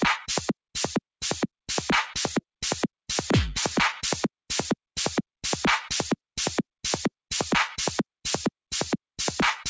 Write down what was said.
(no speech)